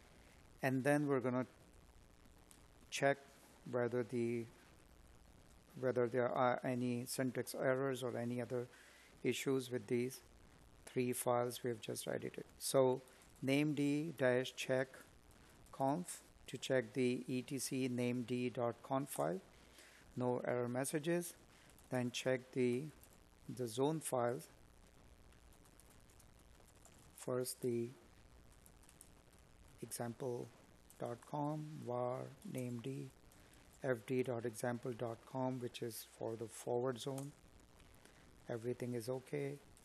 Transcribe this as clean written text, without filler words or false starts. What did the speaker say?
And then we're going to check whether there are any syntax errors or any other issues with these 3 files we have just edited. So named-check conf to check the etc named.conf file, no error messages. Then check the zone files. First the example.com var named fd.example.com, which is for the forward zone. Everything is okay.